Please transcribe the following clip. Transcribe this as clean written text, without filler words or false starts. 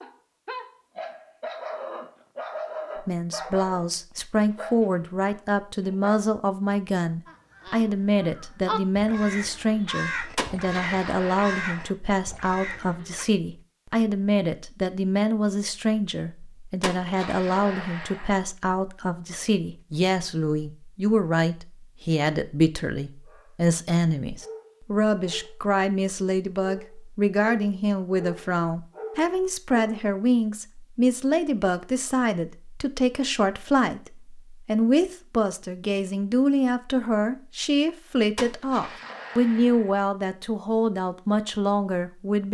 Man's blouse sprang forward right up to the muzzle of my gun. I admitted that the man was a stranger and that I had allowed him to pass out of the city. I admitted that the man was a stranger and that I had allowed him to pass out of the city. Yes, Louis, you were right, he added bitterly, as enemies. Rubbish, cried Miss Ladybug, regarding him with a frown. Having spread her wings, Miss Ladybug decided to take a short flight, and with Buster gazing dully after her, she flitted off. We knew well that to hold out much longer would be